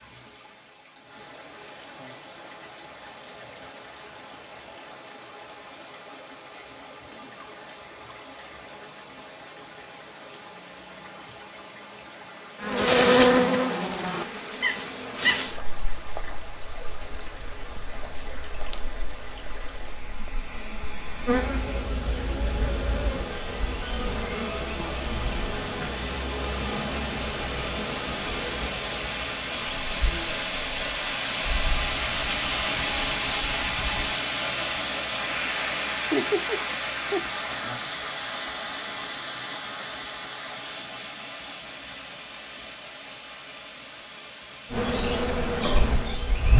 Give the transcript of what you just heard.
(no speech)